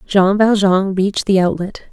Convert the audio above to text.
Jean Valjean reached the outlet.